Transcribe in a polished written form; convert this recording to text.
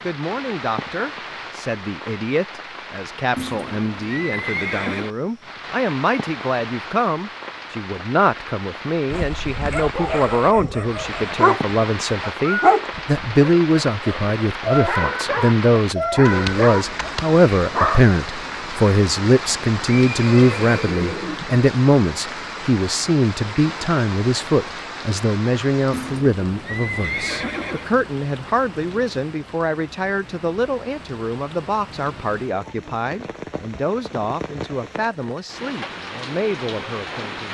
"Good morning, Doctor," said the idiot, as Capsule MD entered the dining room. "I am mighty glad you've come." She would not come with me, and she had no people of her own to whom she could turn for love and sympathy. That Billy was occupied with other thoughts than those of tuning was, however, apparent, for his lips continued to move rapidly, and at moments he was seen to beat time with his foot, as though measuring out the rhythm of a verse. The curtain had hardly risen before I retired to the little anteroom of the box our party occupied, and dozed off into a fathomless sleep, while Mabel of her acquaintance